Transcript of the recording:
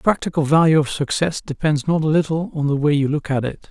Practical value of success depends not a little on the way you look at it.